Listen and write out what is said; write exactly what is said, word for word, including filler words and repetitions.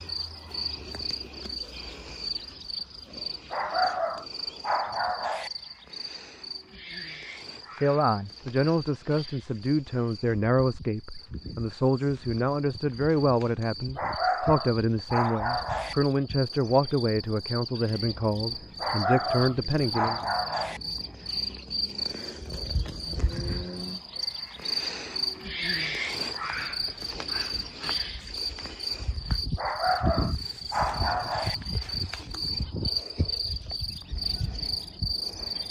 Hail on. The generals discussed in subdued tones their narrow escape, and the soldiers, who now understood very well what had happened, talked of it in the same way. Colonel Winchester walked away to a council that had been called, and Dick turned to Pennington.